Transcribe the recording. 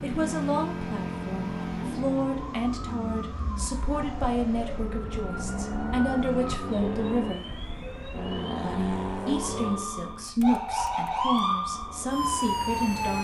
It was a long platform, floored and tarred, supported by a network of joists, and under which flowed the river. Eastern silks, nooks, and corners, some secret and dark,